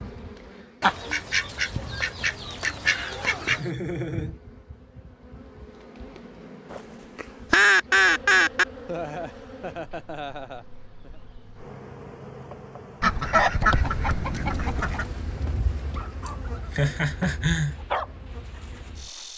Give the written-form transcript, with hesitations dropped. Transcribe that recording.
(no speech)